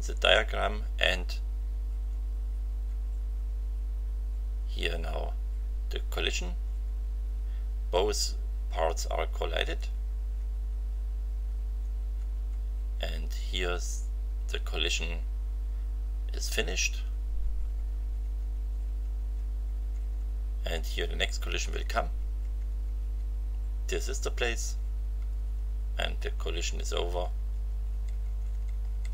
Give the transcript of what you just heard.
the diagram, and here now the collision. Both parts are collided, and here's the collision is finished, and here the next collision will come. This is the place, and the collision is over.